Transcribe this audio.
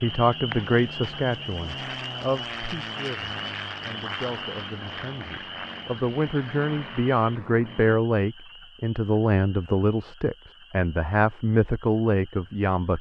He talked of the Great Saskatchewan, of Peace River and the delta of the Mackenzie, of the winter journeys beyond Great Bear Lake into the land of the Little Sticks, and the half-mythical lake of Yamba